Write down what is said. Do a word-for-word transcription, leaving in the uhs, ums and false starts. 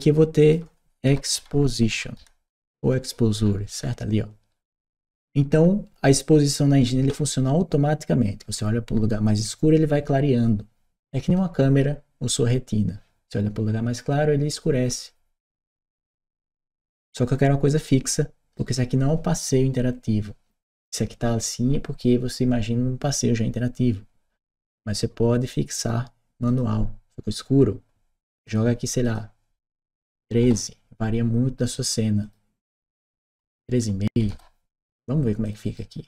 que eu vou ter exposition, ou exposure, certo? Ali, ó. Então, a exposição na engine ele funciona automaticamente. Você olha para o lugar mais escuro, ele vai clareando. É que nem uma câmera ou sua retina. Você olha para o lugar mais claro, ele escurece. Só que eu quero uma coisa fixa, porque isso aqui não é um passeio interativo. Isso aqui está assim é porque você imagina um passeio já interativo. Mas você pode fixar manual. Ficou escuro? Joga aqui, sei lá, treze. Varia muito da sua cena. treze e meio. Vamos ver como é que fica aqui.